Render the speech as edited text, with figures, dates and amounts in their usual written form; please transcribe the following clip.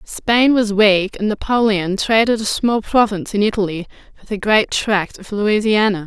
Spain was weak and Napoleon traded a small province in Italy for the great tract of Louisiana.